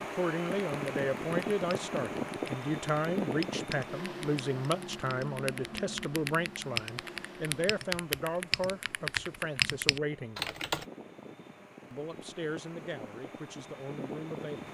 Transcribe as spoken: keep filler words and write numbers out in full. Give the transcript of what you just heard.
Accordingly, on the day appointed, I started. In due time, reached Peckham, losing much time on a detestable branch line, and there found the dog cart of Sir Francis awaiting me. Upstairs in the gallery, which is the only room available.